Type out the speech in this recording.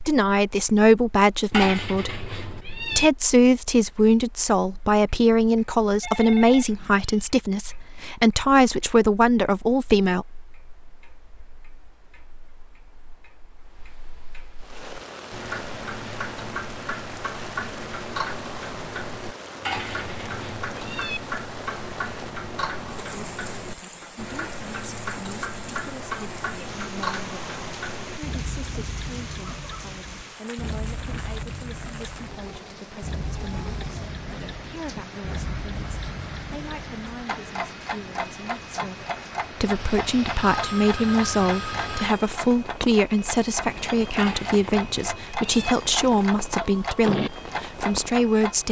denied this noble badge of manhood. Ted soothed his wounded soul by appearing in collars of an amazing height and stiffness, and ties which were the wonder of all female. And in a moment he was able to listen with composure to the President's remarks. "Hear about yours," he said. "They like the mine business of heroes and that sort." The approaching departure made him resolve to have a full, clear and satisfactory account of the adventures which he felt sure must have been thrilling, from stray words